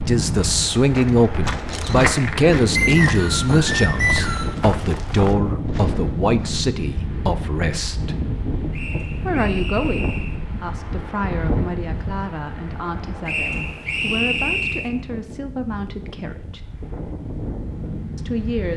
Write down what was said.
is the swinging open by some careless angels' mischance of the door of the white city of rest. "Where are you going?" asked the friar of Maria Clara and Aunt Isabel, who were about to enter a silver-mounted carriage. 2 years